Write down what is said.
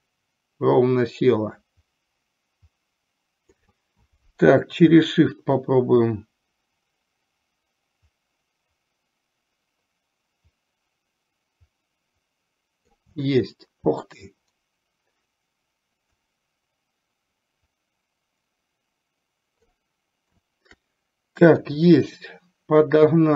ровно села. Так, через Shift попробуем. Есть. Ух ты. Так, есть. Подогнал.